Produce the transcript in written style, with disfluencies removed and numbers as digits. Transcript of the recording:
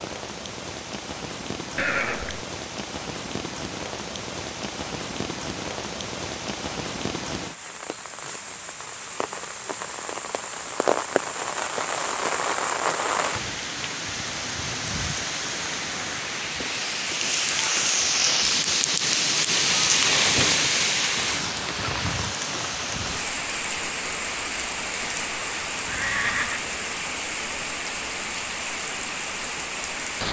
(no speech)